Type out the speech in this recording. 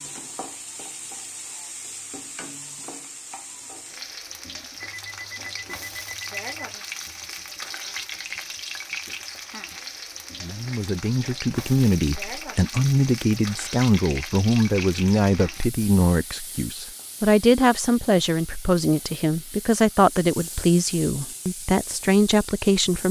Man was a danger to the community, an unmitigated scoundrel for whom there was neither pity nor excuse. But I did have some pleasure in proposing it to him, because I thought that it would please you. That strange application for